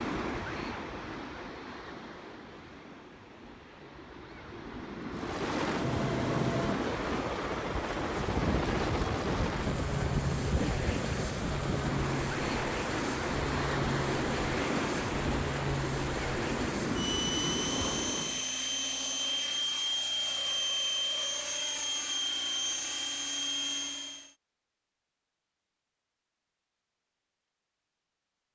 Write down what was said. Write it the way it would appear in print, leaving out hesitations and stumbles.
(no speech)